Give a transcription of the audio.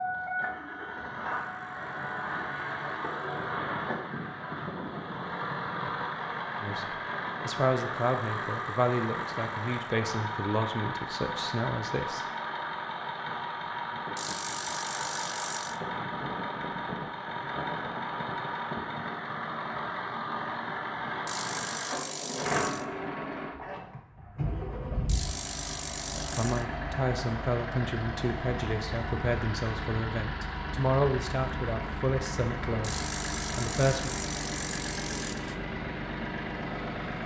As far as the Cloudmaker, the valley looks like a huge basin for the lodgement of such snow as this. My tiresome fellow countrymen, too prejudiced, have prepared themselves for the event. Tomorrow we start with our fullest summit load, and the first